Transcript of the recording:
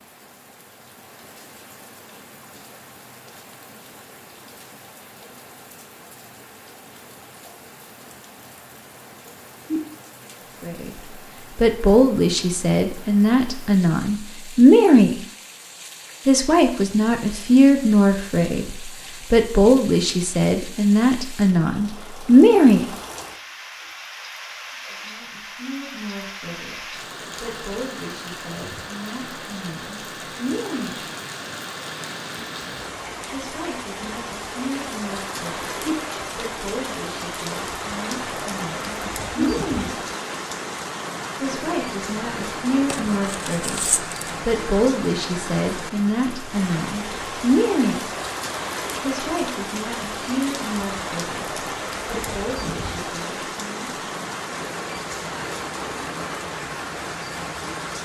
But boldly she said, and that anon, "Mary!" His wife was not afeared nor afraid, but boldly she said, and that anon, "Mary!" But boldly she said, and that anon, "Mary!" His wife was not afeared nor afraid, but boldly she said,